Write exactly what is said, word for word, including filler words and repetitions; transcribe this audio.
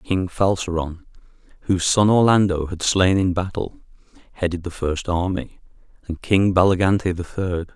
King Falseron, whose son Orlando had slain in battle, headed the first army, and King Ballagante the third